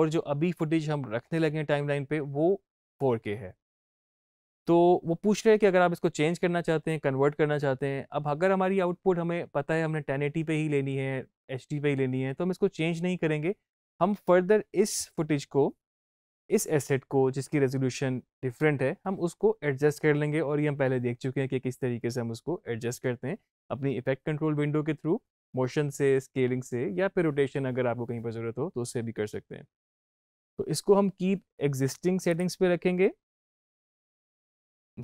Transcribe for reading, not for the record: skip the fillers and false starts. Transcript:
और जो अभी फुटेज हम रखने लगे हैं टाइमलाइन पे वो 4K है। तो वो पूछ रहे हैं कि अगर आप इसको चेंज करना चाहते हैं, कन्वर्ट करना चाहते हैं, अब अगर हमारी आउटपुट हमें पता है हमने 1080 पे ही लेनी है, HD पे ही लेनी है, तो हम इसको चेंज नहीं करेंगे। हम फर्दर इस फुटेज को, इस एसेट को जिसकी रेजोल्यूशन डिफरेंट है, हम उसको एडजस्ट कर लेंगे और ये हम पहले देख चुके हैं कि किस तरीके से हम उसको एडजस्ट करते हैं अपनी इफेक्ट कंट्रोल विंडो के थ्रू, मोशन से, स्केलिंग से, या फिर रोटेशन अगर आपको कहीं पर ज़रूरत हो तो उससे भी कर सकते हैं। तो इसको हम कीप एग्जिस्टिंग सेटिंग्स पे रखेंगे